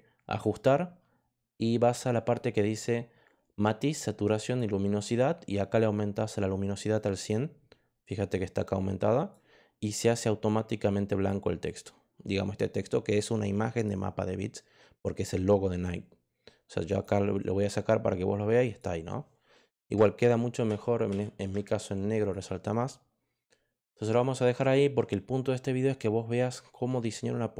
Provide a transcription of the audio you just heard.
ajustar y vas a la parte que dice matiz, saturación y luminosidad y acá le aumentas la luminosidad al 100. Fíjate que está acá aumentada y se hace automáticamente blanco el texto. Digamos este texto que es una imagen de mapa de bits porque es el logo de Nike. O sea, yo acá lo voy a sacar para que vos lo veáis y está ahí, ¿no? Igual queda mucho mejor, en mi caso en negro resalta más. Entonces lo vamos a dejar ahí porque el punto de este video es que vos veas cómo diseñar una